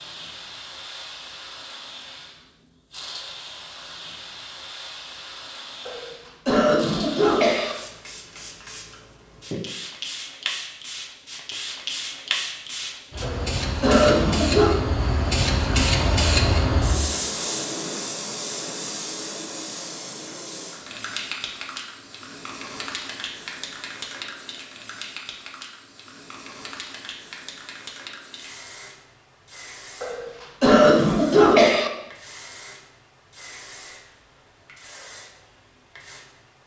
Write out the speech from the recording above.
(no speech)